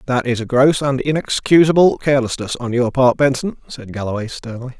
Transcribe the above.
"That is a gross and inexcusable carelessness on your part, Benson," said Galloway sternly.